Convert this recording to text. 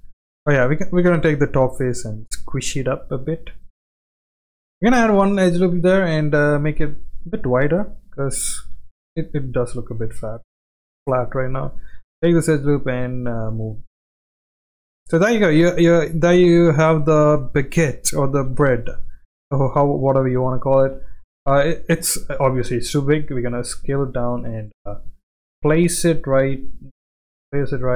Oh yeah, we're gonna take the top face and squish it up a bit. We're gonna add one edge loop there and make it a bit wider because it does look a bit flat right now. Take this edge loop and move. So there you go. There you have the baguette or the bread, or whatever you want to call it. It's obviously it's too big. We're gonna scale it down and place it right